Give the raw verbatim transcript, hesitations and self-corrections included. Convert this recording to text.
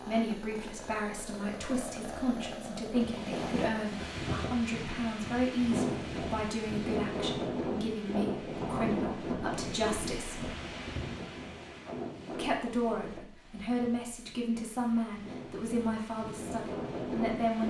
Many a briefless barrister might twist his conscience into thinking that he could earn a hundred pounds very easily by doing a good action and giving me, a criminal, up to justice. I kept the door open and heard a message given to some man that was in my father's study, and that then when